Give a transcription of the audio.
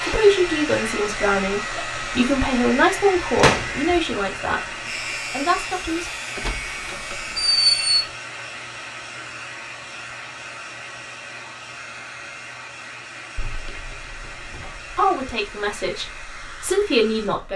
Suppose you do go and see Miss Browning. You can pay her a nice long call. You know she likes that. And that's Dr. Miss... Paul would take the message. Cynthia need not go.